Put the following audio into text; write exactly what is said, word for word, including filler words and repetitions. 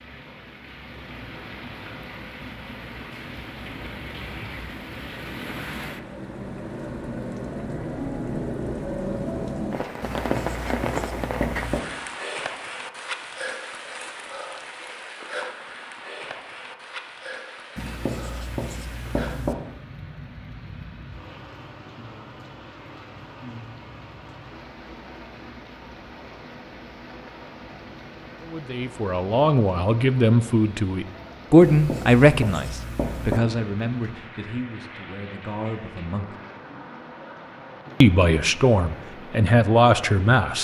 Would they, for a long while, give them food to eat? Gordon I recognized, because I remembered that he was to wear the garb of a monk. By a storm, and had lost her mask.